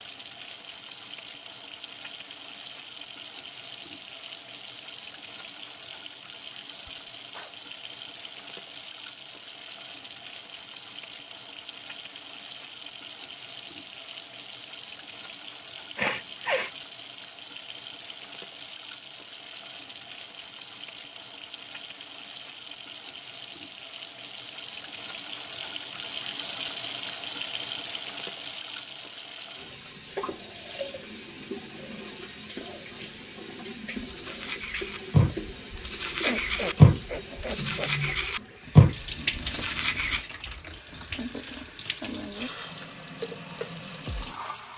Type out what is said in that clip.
(no speech)